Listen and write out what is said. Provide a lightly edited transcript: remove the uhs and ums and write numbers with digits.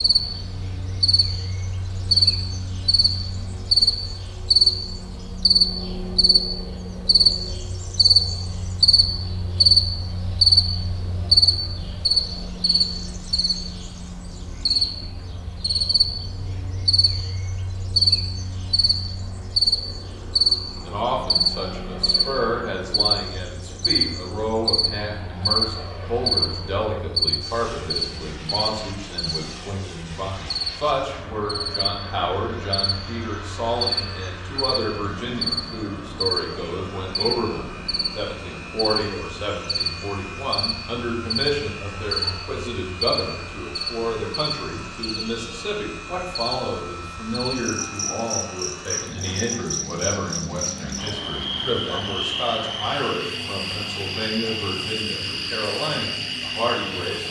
Often such a spur has lying at its feet a row of half-immersed boulders delicately carpeted with mosses and with clinging vines. Such were John Howard, John Peter Solon, and 2 other Virginians who, the story goes, went overland in 1740 or 1741 under commission of their inquisitive governor to explore the country to the Mississippi. What followed is familiar to all who have taken any interest whatever in Western history. The were Scotch-Irish from Pennsylvania, Virginia, and Carolina, a hardy race